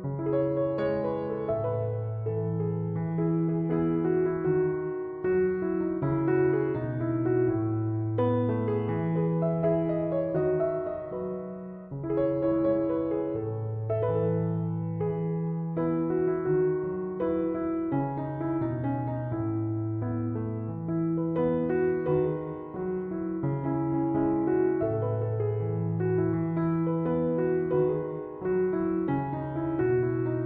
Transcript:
(no speech)